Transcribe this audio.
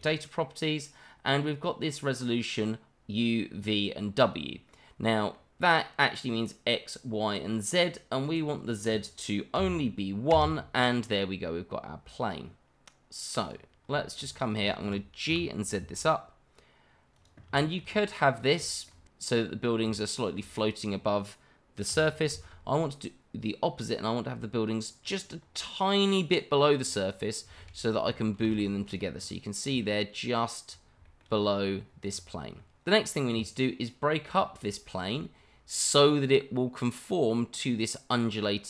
data properties, and we've got this resolution U, V, and W. Now, that actually means X, Y, and Z, and we want the Z to only be 1, and there we go, we've got our plane. So, let's just come here, I'm going to G and Z this up, and you could have this so that the buildings are slightly floating above the surface. I want to do the opposite, and I want to have the buildings just a tiny bit below the surface so that I can Boolean them together. So you can see they're just below this plane. The next thing we need to do is break up this plane so that it will conform to this undulating